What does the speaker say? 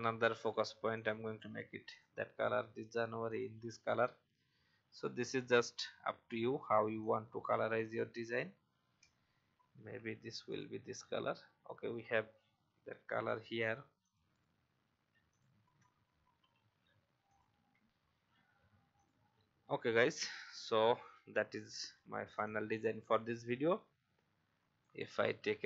another focus point. I'm going to make it that color, this January in this color. So this is just up to you how you want to colorize your design. Maybe this will be this color. Okay, we have that color here. Okay guys, so that is my final design for this video. If I take